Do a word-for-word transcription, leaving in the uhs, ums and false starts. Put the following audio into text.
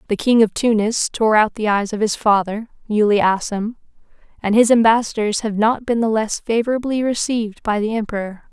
The king of Tunis tore out the eyes of his father, Uli Assem, and his ambassadors have not been the less favorably received by the emperor.